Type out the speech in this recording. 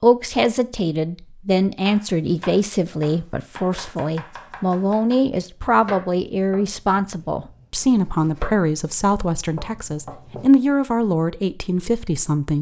Oakes hesitated, then answered evasively but forcefully, "Maloney is probably irresponsible." Seen upon the prairies of southwestern Texas in the year of our Lord 1850 something.